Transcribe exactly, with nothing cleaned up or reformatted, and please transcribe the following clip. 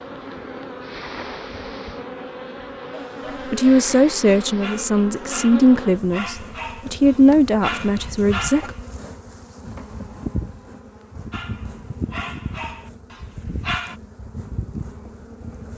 But he was so certain of his son's exceeding cleverness that he had no doubt matters were exactly